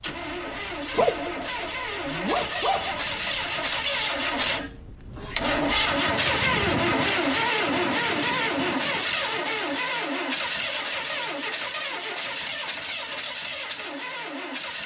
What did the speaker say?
(no speech)